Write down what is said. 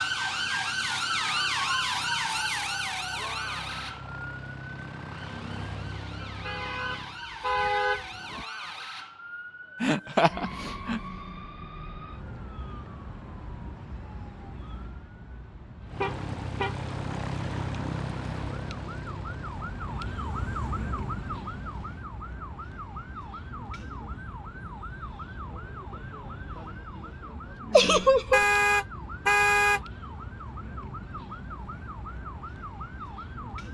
(no speech)